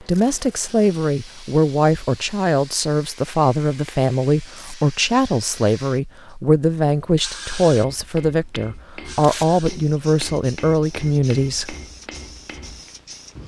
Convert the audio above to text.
Domestic slavery, where wife or child serves the father of the family, or chattel slavery, where the vanquished toils for the victor, are all but universal in early communities.